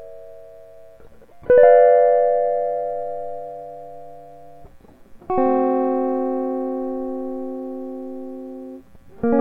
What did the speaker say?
(no speech)